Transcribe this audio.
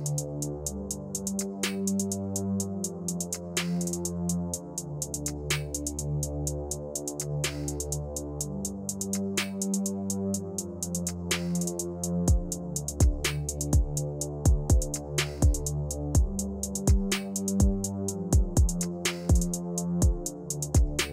(no speech)